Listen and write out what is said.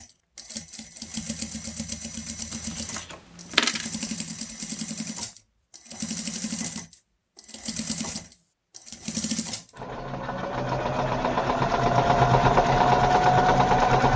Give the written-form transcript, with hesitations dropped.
(no speech)